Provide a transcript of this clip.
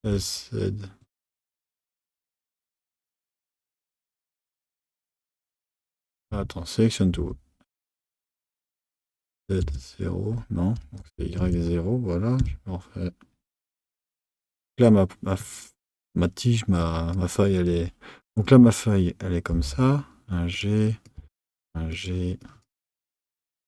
أسد attends sélectionne tout Z0 non donc c'est Y0 voilà je me refais là ma tige ma feuille elle est donc là ma feuille elle est comme ça un G